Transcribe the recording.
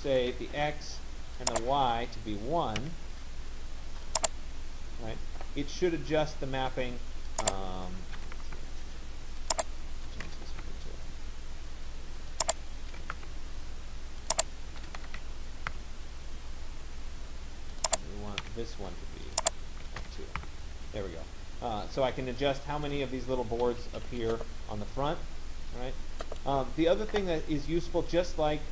say the x and the y to be 1, right, it should adjust the mapping. We want this one to be 2. There we go. So I can adjust how many of these little boards appear on the front. Right. The other thing that is useful, just like